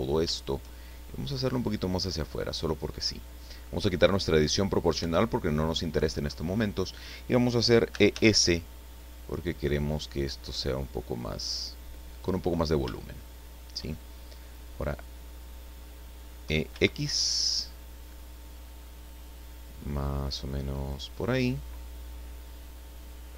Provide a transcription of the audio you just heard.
todo esto. Vamos a hacerlo un poquito más hacia afuera, solo porque sí. Vamos a quitar nuestra edición proporcional porque no nos interesa en estos momentos. Y vamos a hacer ES porque queremos que esto sea un poco más, con un poco más de volumen, ¿sí? Ahora, EX, más o menos por ahí.